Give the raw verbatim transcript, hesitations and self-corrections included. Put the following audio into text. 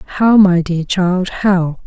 How, my dear child, how?